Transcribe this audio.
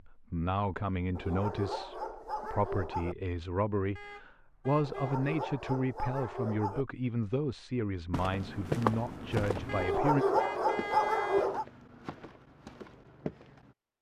now coming into notice, property is robbery, was of a nature to repel from your book even those serious minds who do not judge by appearance.